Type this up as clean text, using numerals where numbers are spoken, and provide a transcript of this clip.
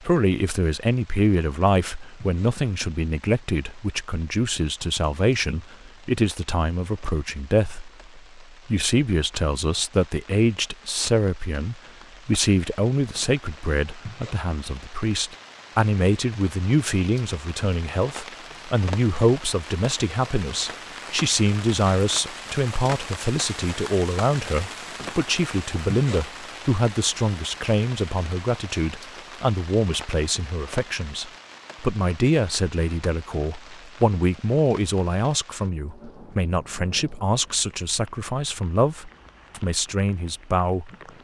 Truly, if there is any period of life when nothing should be neglected which conduces to salvation, it is the time of approaching death. Eusebius tells us that the aged Serapion received only the sacred bread at the hands of the priest. Animated with the new feelings of returning health and the new hopes of domestic happiness, she seemed desirous to impart her felicity to all around her, but chiefly to Belinda, who had the strongest claims upon her gratitude and the warmest place in her affections. "But my dear," said Lady Delacour, "1 week more is all I ask from you. May not friendship ask such a sacrifice from love? May strain his bow